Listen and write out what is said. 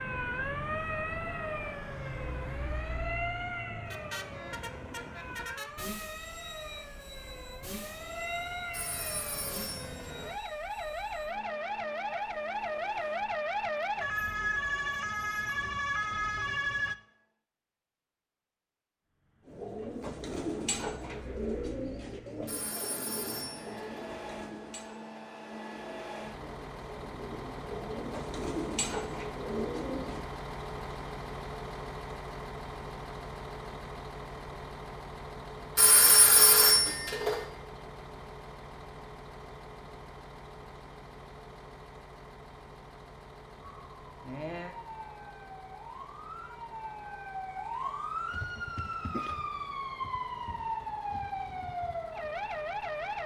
(no speech)